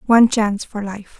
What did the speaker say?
One chance for life.